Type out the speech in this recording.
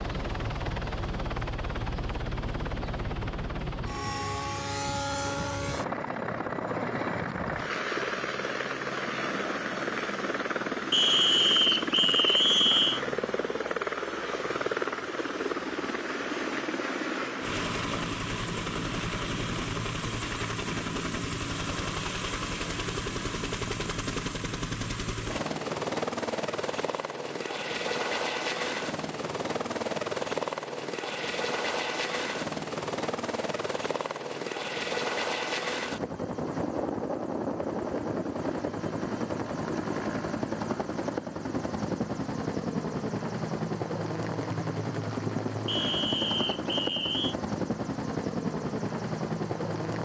(no speech)